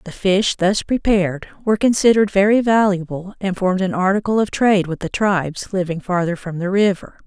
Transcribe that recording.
The fish thus prepared were considered very valuable and formed an article of trade with the tribes living farther from the river.